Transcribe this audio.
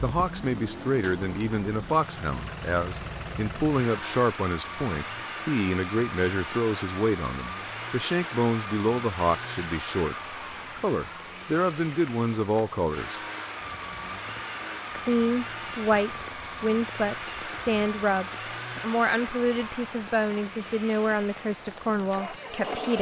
The hocks may be straighter than even in a foxhound, as, in pulling up sharp on his point, he in a great measure throws his weight on them. The shank bones below the hock should be short. Color. There have been good ones of all colors. Clean, white, windswept, sand-rubbed. A more unpolluted piece of bone existed nowhere on the coast of Cornwall, kept heated.